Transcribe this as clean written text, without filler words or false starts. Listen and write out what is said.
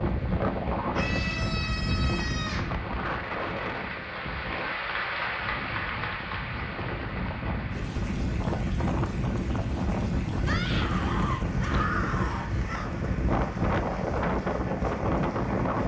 (no speech)